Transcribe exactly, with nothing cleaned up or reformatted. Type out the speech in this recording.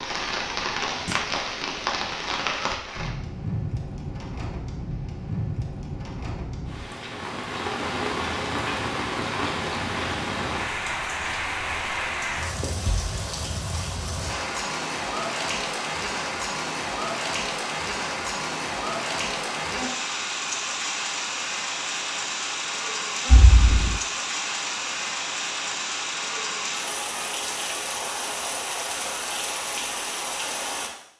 (no speech)